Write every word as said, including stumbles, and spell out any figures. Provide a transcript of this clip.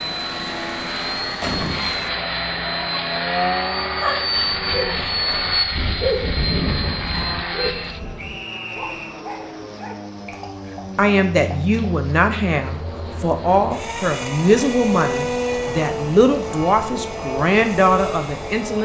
I am that you will not have for all her miserable money, that little dwarfish granddaughter of the insolent